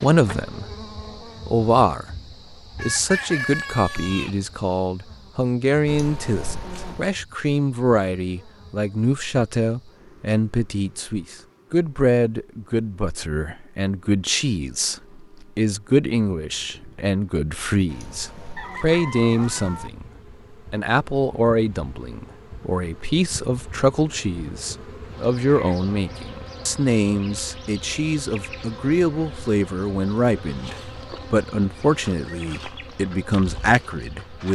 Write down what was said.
One of them, Ovar, is such a good copy it is called Hungarian Tilsit, fresh cream variety like Neufchâtel and Petit Suisse. Good bread, good butter, and good cheese is good English and good Frise. Pray dame something, an apple or a dumpling, or a piece of truckle cheese of your own making. This names a cheese of agreeable flavor when ripened, but unfortunately it becomes acrid